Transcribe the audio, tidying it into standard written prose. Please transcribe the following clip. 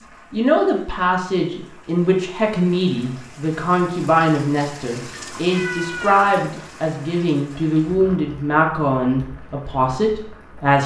You know the passage in which Hecamede, the concubine of Nestor, is described as giving to the wounded Machaon a posset?